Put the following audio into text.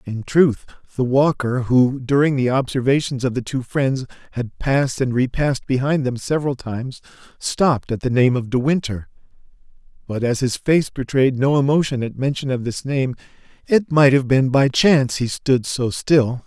In truth, the walker, who, during the observations of the two friends, had passed and repassed behind them several times, stopped at the name of De Winter. But as his face betrayed no emotion at mention of this name, it might have been by chance he stood so still.